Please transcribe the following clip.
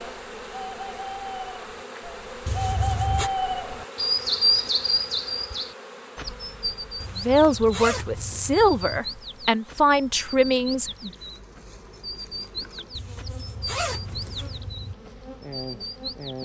Veils were worked with silver and fine trimmings.